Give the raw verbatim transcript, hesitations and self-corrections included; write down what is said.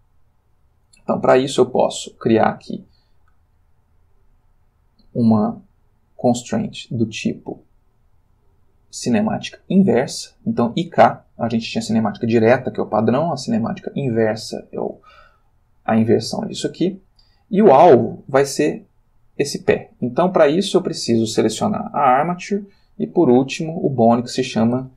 Então, para isso eu posso criar aqui uma constraint do tipo cinemática inversa. Então, I K, a gente tinha a cinemática direta, que é o padrão, a cinemática inversa é o, a inversão disso aqui. E o alvo vai ser esse pé. Então, para isso eu preciso selecionar a armature e, por último, o bone que se chama